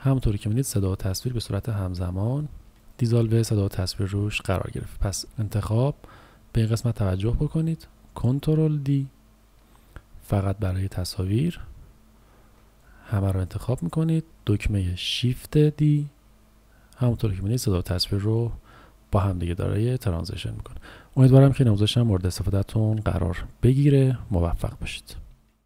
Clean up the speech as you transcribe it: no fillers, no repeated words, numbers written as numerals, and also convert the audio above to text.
همونطوری که می‌بینید صدا و تصویر به صورت همزمان دیزالو صدا و تصویر روش قرار گرفت. پس انتخاب به این قسمت توجه بکنید. کنترل دی فقط برای تصاویر همه رو انتخاب میکنید. دکمه شیفت دی همونطوری که می‌بینید صدا و تصویر رو با هم دیگه داره ترانزیشن میکنه. امیدوارم که نموزشم مورد استفادهتون قرار بگیره. موفق باشید.